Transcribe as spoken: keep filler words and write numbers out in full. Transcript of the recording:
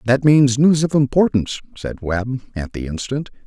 "That means news of importance," said Webb at the instant.